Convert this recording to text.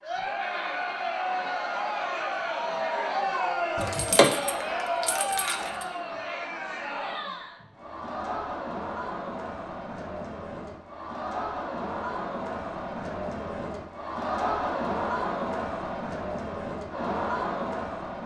(no speech)